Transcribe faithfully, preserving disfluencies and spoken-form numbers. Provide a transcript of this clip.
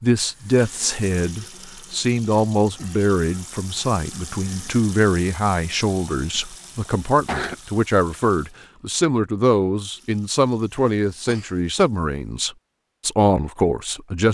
This death's head seemed almost buried from sight between two very high shoulders. The compartment to which I referred was similar to those in some of the twentieth century submarines. It's on, of course, a